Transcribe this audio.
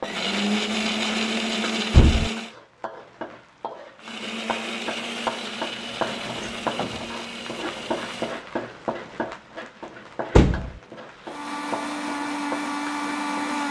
(no speech)